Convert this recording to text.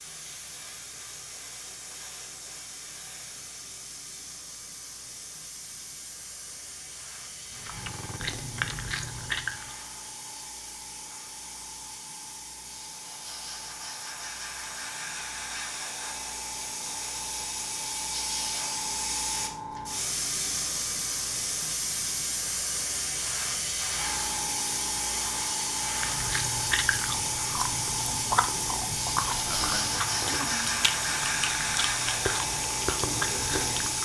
(no speech)